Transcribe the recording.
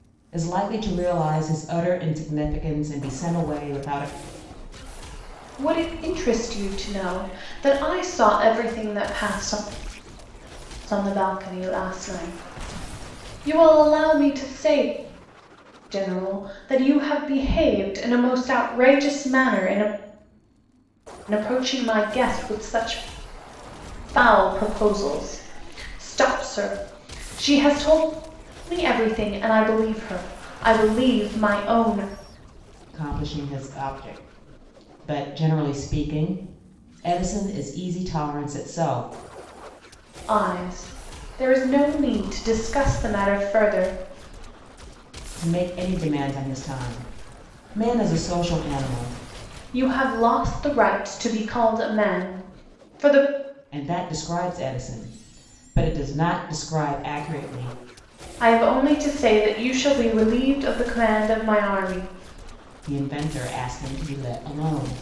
is likely to realize his utter insignificance and be sent away without a... Would it interest you to know that I saw everything that passed on the balcony last night? You will allow me to say, General, that you have behaved in a most outrageous manner in approaching my guest with such foul proposals. Stop, sir. She has told me everything, and I believe her. I believe my own. Accomplishing his object. But generally speaking, Edison is easy tolerance itself. Eyes. There is no need to discuss the matter further. To make any demands on his time. Man is a social animal. You have lost the right to be called a man. And that describes Edison, but it does not describe accurately. I have only to say that you shall be relieved of the command of my army. The inventor asked him to be let alone.